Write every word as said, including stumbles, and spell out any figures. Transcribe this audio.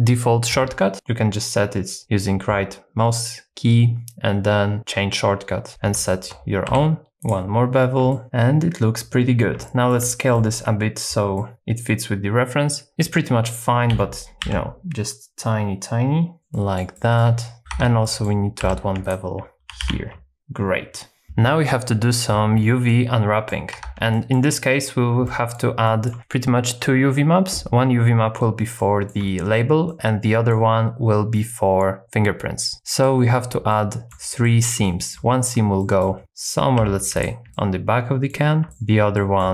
default shortcut. You can just set it using right mouse key and then change shortcut and set your own. One more bevel and it looks pretty good. Now let's scale this a bit so it fits with the reference. It's pretty much fine, but you know, just tiny, tiny like that. And also we need to add one bevel here. Great. Now we have to do some U V unwrapping. And in this case, we will have to add pretty much two U V maps. One U V map will be for the label and the other one will be for fingerprints. So we have to add three seams. One seam will go somewhere, let's say, on the back of the can. The other one